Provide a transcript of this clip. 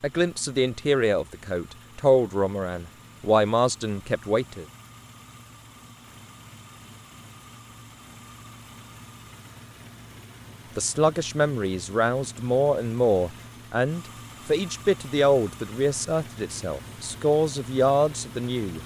A glimpse of the interior of the coat told Romoran why Marsden kept waiting. The sluggish memories roused more and more, and, for each bit of the old that reasserted itself, scores of yards of the new